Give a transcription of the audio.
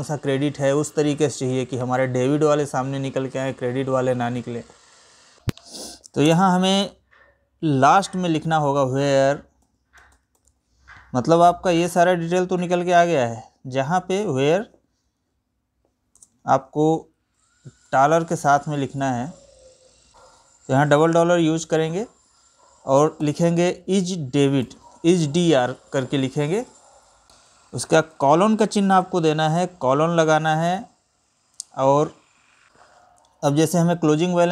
सा क्रेडिट है उस तरीके से चाहिए कि हमारे डेबिट वाले सामने निकल के आए, क्रेडिट वाले ना निकले। तो यहाँ हमें लास्ट में लिखना होगा वेयर, मतलब आपका ये सारा डिटेल तो निकल के आ गया है, जहाँ पे वेयर आपको डॉलर के साथ में लिखना है। तो यहाँ डबल डॉलर यूज करेंगे और लिखेंगे इज डेबिट, इज DR करके लिखेंगे। उसका कॉलन का चिन्ह आपको देना है, कॉलन लगाना है। और अब जैसे हमें क्लोजिंग बैलेंस